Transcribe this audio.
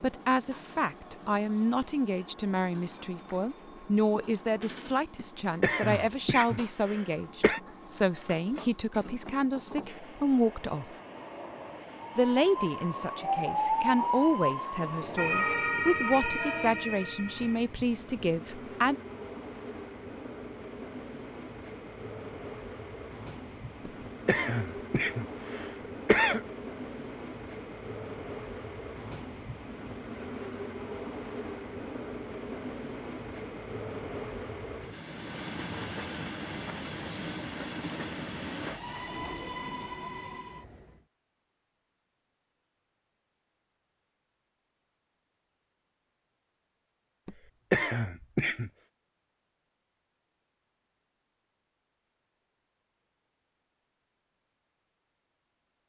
But as a fact, I am not engaged to marry Miss Trefoil, nor is there the slightest chance that I ever shall be so engaged." So saying, he took up his candlestick and walked off. The lady in such a case can always tell her story, with what exaggeration she may please to give, and